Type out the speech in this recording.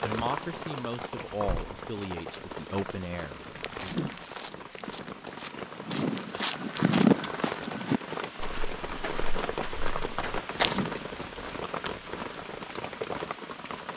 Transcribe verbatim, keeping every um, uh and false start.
Democracy most of all affiliates with the open air.